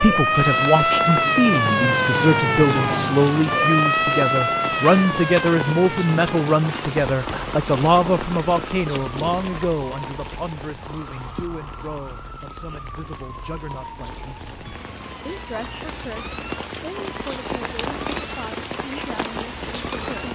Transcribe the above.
People could have watched and seen these deserted buildings slowly fuse together, run together as molten metal runs together, like the lava from a volcano of long ago under the ponderous moving to and fro of some invisible juggernaut-like agency. They dressed for church. They made porta-poters with the thought of sitting down near a tree for certain